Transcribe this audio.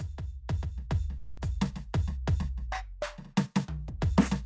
(no speech)